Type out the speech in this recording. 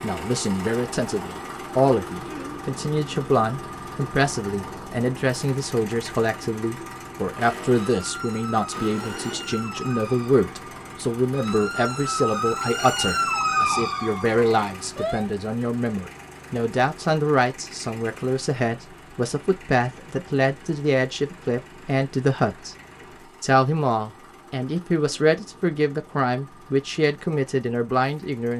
Now listen very attentively, all of you," continued Chaplan impressively and addressing the soldiers collectively, "for after this we may not be able to exchange another word, so remember every syllable I utter, as if your very lives depended on your memory." No doubt on the right, somewhere close ahead, was a footpath that led to the edge of the cliff and to the hut. Tell him all, and if he was ready to forgive the crime which he had committed in her blind ignorance,